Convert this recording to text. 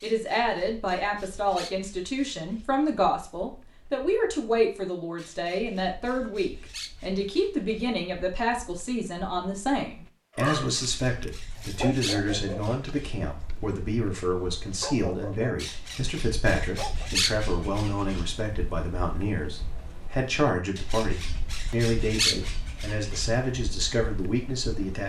It is added by apostolic institution from the gospel that we are to wait for the Lord's Day in that third week, and to keep the beginning of the Paschal season on the same. As was suspected, the two deserters had gone to the camp where the beaver fur was concealed and buried. Mr. Fitzpatrick, a trapper well known and respected by the mountaineers, had charge of the party. Nearly daybreak, and as the savages discovered the weakness of the attack,